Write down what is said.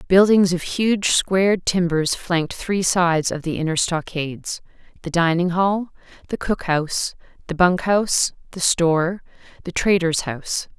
Buildings of huge squared timbers flanked 3 sides of the inner stockades: the dining hall, the cookhouse, the bunkhouse, the store, the trader's house.